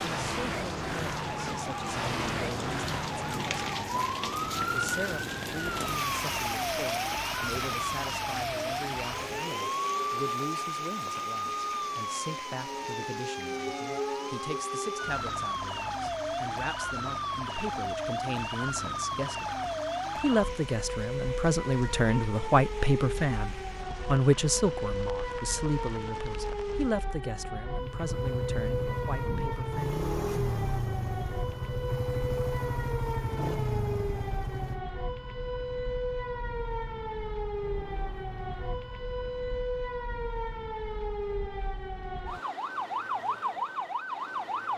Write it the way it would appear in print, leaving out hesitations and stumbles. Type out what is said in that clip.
syrup, free from necessity of form, and able to satisfy his every want of will, would lose his wings at last, and sink back to the condition of a bird. He takes the 6 tablets out of the box, and wraps them up in the paper which contained the incense guested. He left the guest room, and presently returned with a white paper fan, on which a silkworm moth was sleepily reposing. He left the guest room, and presently returned with a white paper fan.